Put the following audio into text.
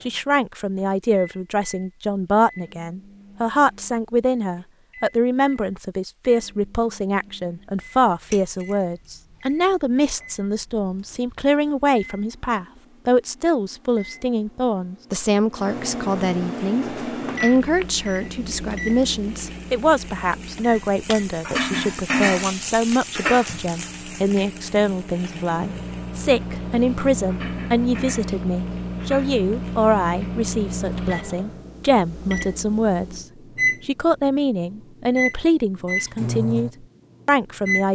She shrank from the idea of addressing John Barton again. Her heart sank within her at the remembrance of his fierce, repulsing action and far fiercer words. And now the mists and the storms seemed clearing away from his path, though it still was full of stinging thorns. The Sam Clarks called that evening and encouraged her to describe the missions. It was perhaps no great wonder that she should prefer one so much above Jem in the external things of life. Sick and in prison, and ye visited me. Shall you, or I, receive such blessing? Jem muttered some words. She caught their meaning, and in a pleading voice continued, shrank from the